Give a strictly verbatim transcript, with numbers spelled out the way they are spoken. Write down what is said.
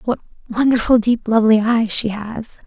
What wonderful, deep, lovely eyes she has.